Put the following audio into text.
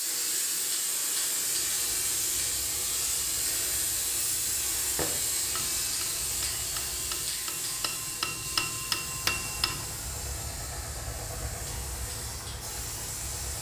(no speech)